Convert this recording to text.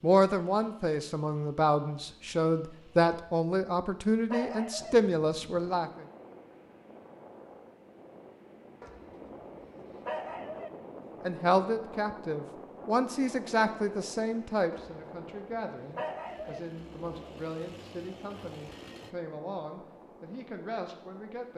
More than one face among the Bowdens showed that only opportunity and stimulus were lacking. And held it captive. One sees exactly the same types in a country gathering as in the most brilliant city company came along, that he can rest when we get there.